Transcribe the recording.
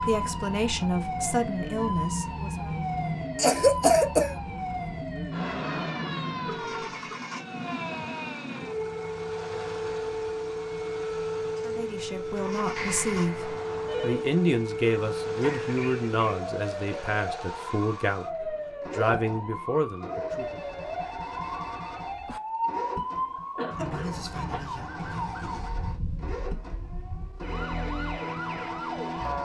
The explanation of sudden illness was Her ladyship will not receive. The Indians gave us good-humored nods as they passed at full gallop, driving before them a trooper.